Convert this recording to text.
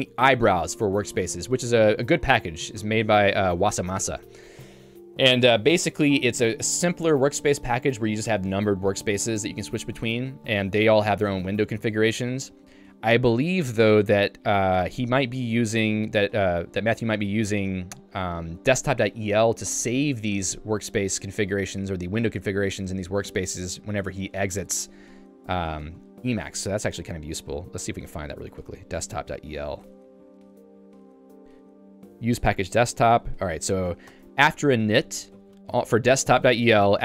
eyebrows for workspaces, which is a good package. It's made by Wasamasa. And basically, it's a simpler workspace package where you just have numbered workspaces that you can switch between, and they all have their own window configurations. I believe, though, that he might be using, that Matthew might be using desktop.el to save these workspace configurations or the window configurations in these workspaces whenever he exits Emacs. So that's actually kind of useful. Let's see if we can find that really quickly. Desktop.el. Use package desktop. All right, so after init for desktop.el,